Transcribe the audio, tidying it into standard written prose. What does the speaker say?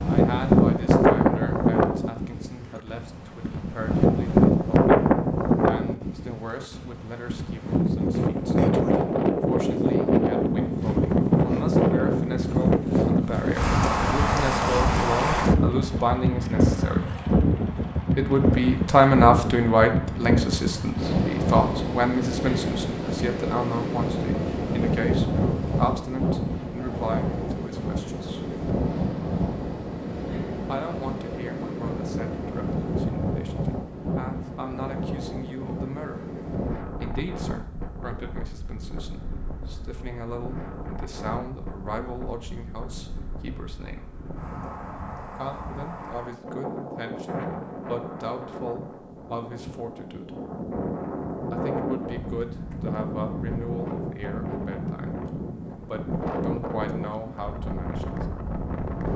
I had by this time learned that Atkinson had left with comparatively little clothing, and still worse, with leather ski boots on his feet. Fortunately, we had wind floating on us and a finnesko on the barrier. With finnesko alone, a loose binding is necessary. It would be time enough to invite Leng's assistance, he thought, when Mrs. Bensusan, as yet an unknown quantity in the case, proved obstinate in replying to his questions. "I don't want to hear what Rhoda said," interrupted she impatiently. "And I'm not accusing you of the murder." "Indeed, sir," grunted Mrs. Bensusan, stiffening a little at the sound of a rival lodging-house keeper's name. Confident of his good intention, but doubtful of his fortitude. "I think it would be good to have a renewal of air at bedtime, but don't quite know how to manage it."